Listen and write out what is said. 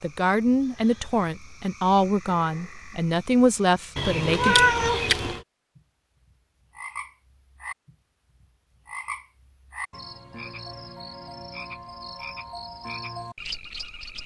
the garden and the torrent, and all were gone, and nothing was left but a naked...